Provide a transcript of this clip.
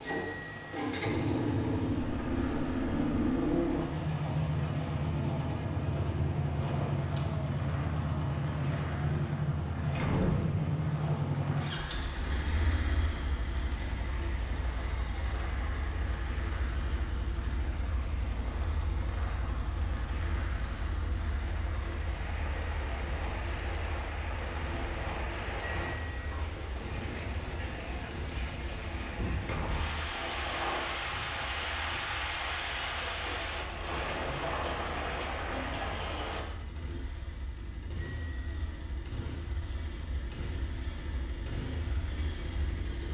(no speech)